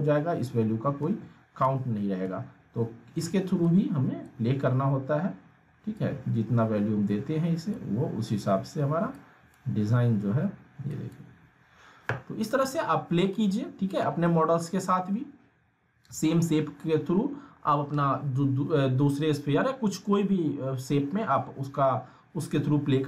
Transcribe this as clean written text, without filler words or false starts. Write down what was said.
जाएगा, इस वैल्यू का कोई काउंट नहीं रहेगा। तो इसके थ्रू ही हमें प्ले करना होता है, ठीक है। जितना वैल्यू हम देते हैं इसे, वो उस हिसाब से हमारा डिज़ाइन जो है ये देखिए। तो इस तरह से आप प्ले कीजिए, ठीक है, अपने मॉडल्स के साथ भी सेम शेप के थ्रू आप अपना दूसरे स्फीयर या कोई भी शेप में आप उसके थ्रू प्ले